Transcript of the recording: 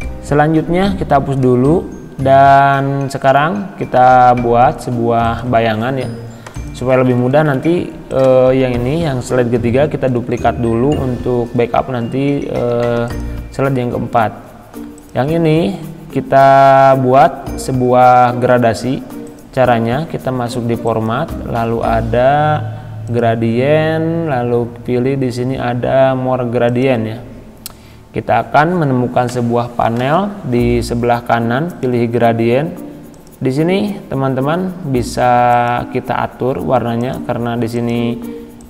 Selanjutnya kita hapus dulu, dan sekarang kita buat sebuah bayangan ya, supaya lebih mudah. Nanti yang slide ketiga kita duplikat dulu untuk backup nanti slide yang keempat. Yang ini kita buat sebuah gradasi. Caranya kita masuk di format, lalu ada gradient, lalu pilih di sini ada more gradient ya. Kita akan menemukan sebuah panel di sebelah kanan, pilih gradient. Di sini teman-teman bisa kita atur warnanya, karena di sini